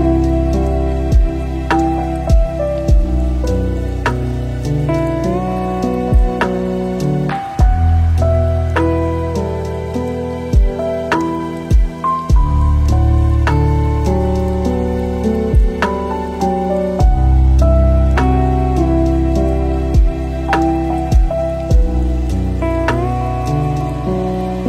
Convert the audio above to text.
(no speech)